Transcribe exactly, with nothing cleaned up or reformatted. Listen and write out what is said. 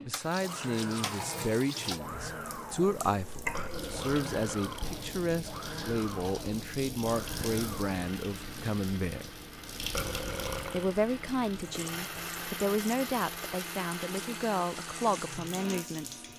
Besides naming this berry cheese, Tour Eiffel serves as a picturesque label and trademark for a brand of camembert. They were very kind to Jean, but there was no doubt that they found the little girl a clog upon their movements.